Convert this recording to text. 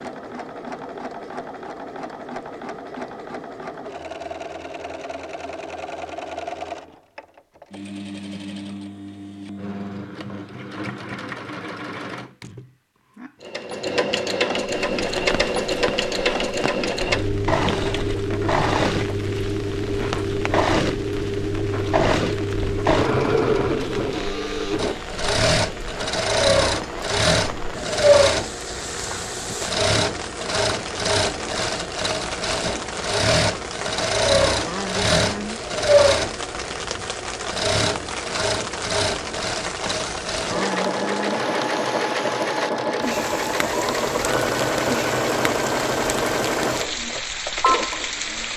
(no speech)